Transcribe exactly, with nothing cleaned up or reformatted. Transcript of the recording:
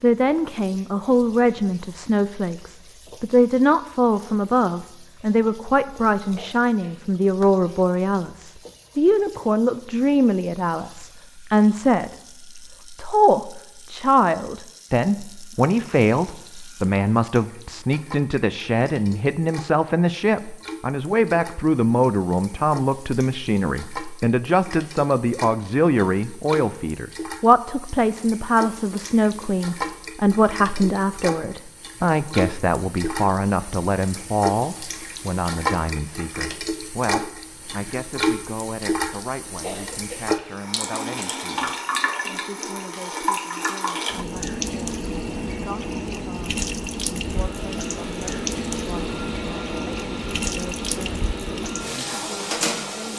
There then came a whole regiment of snowflakes, but they did not fall from above, and they were quite bright and shining from the aurora borealis. The unicorn looked dreamily at Alice, and said, "Poor child." Then, when he failed, the man must have sneaked into the shed and hidden himself in the ship. On his way back through the motor room, Tom looked to the machinery and adjusted some of the auxiliary oil feeders. What took place in the palace of the Snow Queen, and what happened afterward? I guess that will be far enough to let him fall, went on the Diamond Seeker. Well, I guess if we go at it the right way, we can capture him without any feeders. And just one of those people